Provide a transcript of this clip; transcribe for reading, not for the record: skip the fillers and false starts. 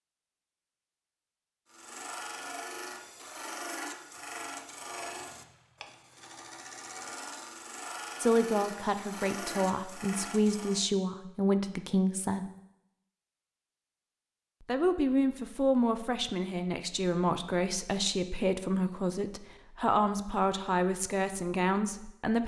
Silly Girl cut her great toe off and squeezed the shoe on and went to the king's son. There will be room for 4 more freshmen here next year, remarked Grace as she appeared from her closet, her arms piled high with skirts and gowns, and the